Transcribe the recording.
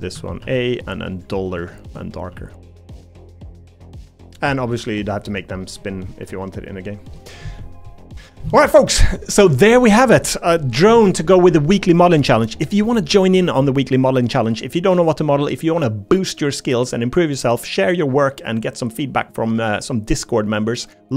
this one A, and then duller and darker. And obviously you'd have to make them spin if you wanted in a game. Alright folks, so there we have it, a drone to go with the weekly modeling challenge. If you want to join in on the weekly modeling challenge, if you don't know what to model, if you want to boost your skills and improve yourself, share your work and get some feedback from some Discord members,